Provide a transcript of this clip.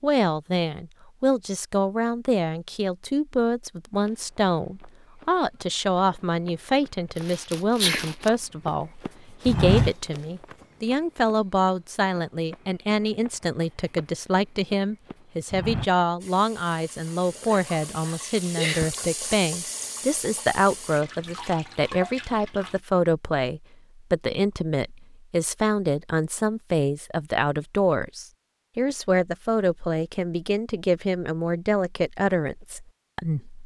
Well, then, we'll just go around there and kill 2 birds with 1 stone. I ought to show off my new phaeton to Mr. Wilmington first of all. He gave it to me." The young fellow bowed silently, and Annie instantly took a dislike to him, his heavy jaw, long eyes, and low forehead almost hidden under a thick bang. This is the outgrowth of the fact that every type of the photoplay, but the intimate, is founded on some phase of the out-of-doors. Here's where the photoplay can begin to give him a more delicate utterance.